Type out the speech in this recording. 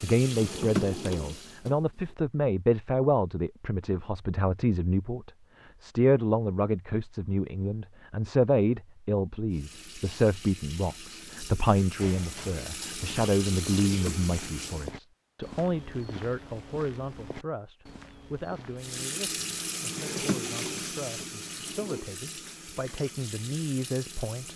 Again they spread their sails, and on the 5th of May bid farewell to the primitive hospitalities of Newport, steered along the rugged coasts of New England, and surveyed, ill-pleased, the surf-beaten rocks, the pine tree and the fir, the shadows and the gloom of mighty forests. Only to exert a horizontal thrust without doing any lifting. The horizontal thrust is facilitated by taking the knees as point